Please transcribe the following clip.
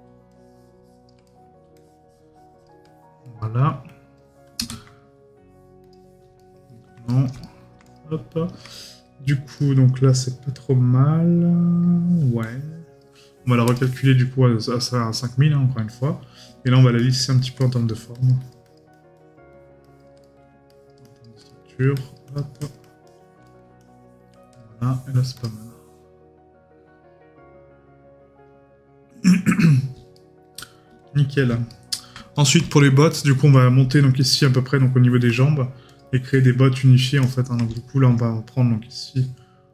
Voilà. Non. Hop. Du coup, donc là, c'est pas trop mal. Ouais. On va la recalculer du coup à 5000, hein, encore une fois. Et là, on va la lisser un petit peu en termes de forme. En termes de structure. Hop. Voilà. Et là, c'est pas mal. Nickel. Ensuite, pour les bottes, du coup, on va monter donc ici à peu près donc, au niveau des jambes et créer des bottes unifiées en fait. Hein. Donc du coup, là, on va prendre donc ici